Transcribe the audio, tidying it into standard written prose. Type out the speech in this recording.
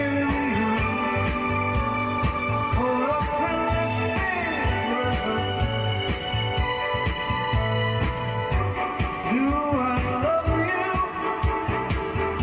(no speech)